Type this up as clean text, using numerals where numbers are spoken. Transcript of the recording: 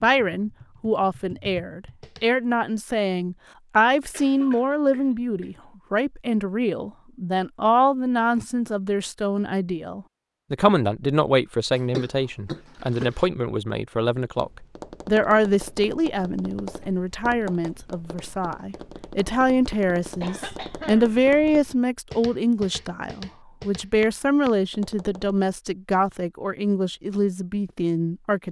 Byron, who often erred not in saying, "I've seen more living beauty, ripe and real, than all the nonsense of their stone ideal." The commandant did not wait for a second invitation, and an appointment was made for 11 o'clock. There are the stately avenues and retirements of Versailles, Italian terraces, and a various mixed Old English style, which bear some relation to the domestic Gothic or English Elizabethan architecture.